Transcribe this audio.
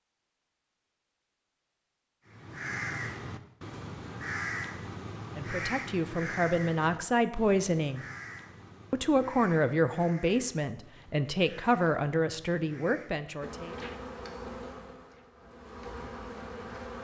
And protect you from carbon monoxide poisoning. Go to a corner of your home basement and take cover under a sturdy workbench or table.